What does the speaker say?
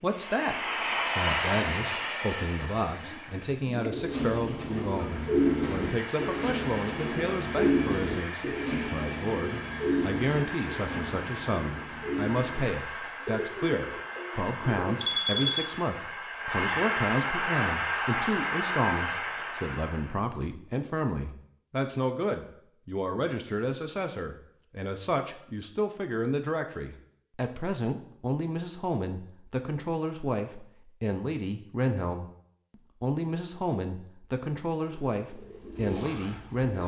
What's that?" asked Agnes, opening the box and taking out a 6-barreled revolver. "One takes up a fresh loan at the Tailors' Bank, for instance," cried Borg. "I guarantee such and such a sum. I must pay it. That's clear. 12 crowns every 6 months, 24 crowns per annum in 2 instalments," said Levin promptly and firmly. "That's no good. You are registered as assessor, and as such you still figure in the directory." "At present only Mrs. Homan, the controller's wife, and Lady Rehnhjelm."